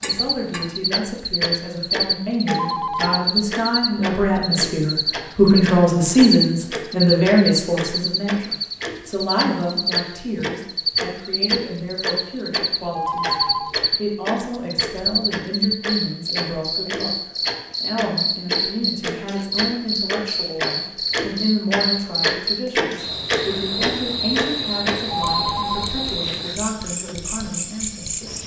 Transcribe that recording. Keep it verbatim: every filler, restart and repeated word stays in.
The solar deity thus appears as a form of Anu, god of the sky and upper atmosphere, who controls the seasons and the various forces of nature. Saliva, like tears, had creative and therefore curative qualities. It also expelled and injured demons and brought good luck. The element in a community had its own intellectual life and immemorial tribal traditions, which reflected ancient habits of life and perpetuated the doctrines of eternal ancestry.